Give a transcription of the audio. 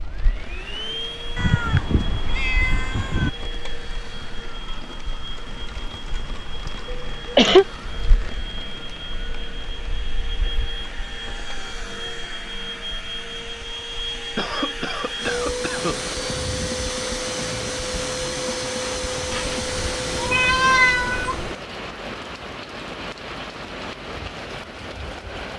(no speech)